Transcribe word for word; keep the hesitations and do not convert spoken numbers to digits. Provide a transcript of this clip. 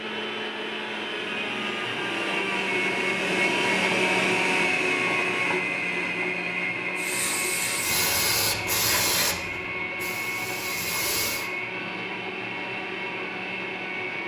(no speech)